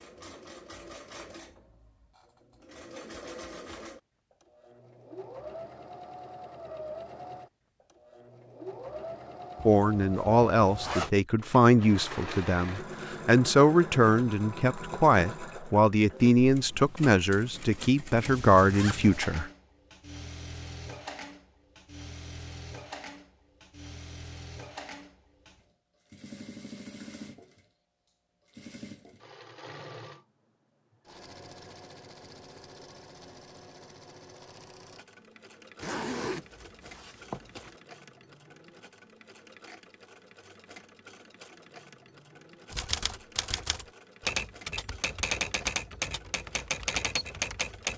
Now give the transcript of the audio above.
corn and all else that they could find useful to them, and so returned and kept quiet, while the Athenians took measures to keep better guard in future.